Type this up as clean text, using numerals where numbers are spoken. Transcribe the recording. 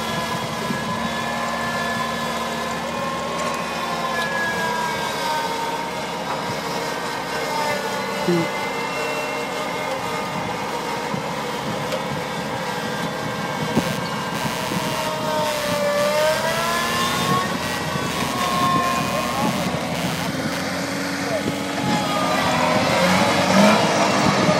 (no speech)